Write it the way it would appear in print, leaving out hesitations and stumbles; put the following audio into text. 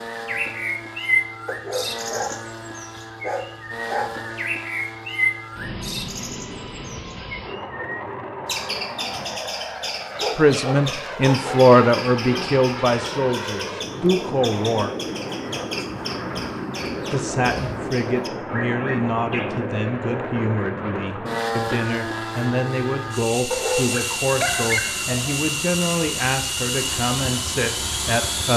Imprisonment in Florida or be killed by soldiers. Duke O'Rourke. The Satin Frigate merely nodded to them good-humoredly for dinner, and then they would go to the Corso, and he would generally ask her to come and sit at